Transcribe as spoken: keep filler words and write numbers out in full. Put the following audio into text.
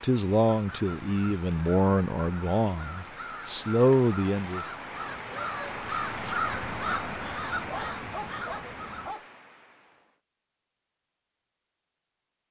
'Tis long till eve and morn are gone, slow the endless